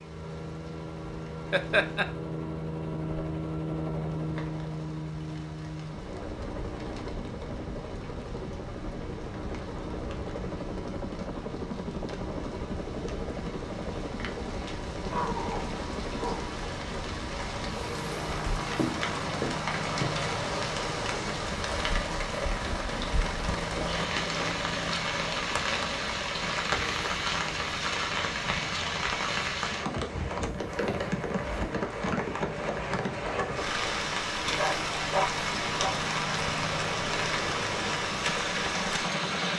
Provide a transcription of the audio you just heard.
(no speech)